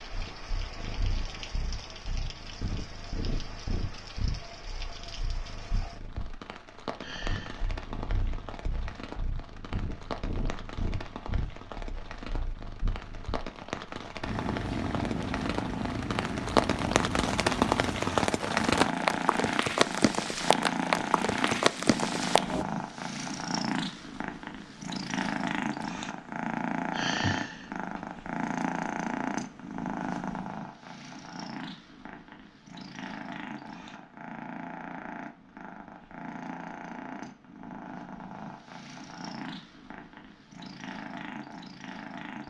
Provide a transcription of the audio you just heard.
(no speech)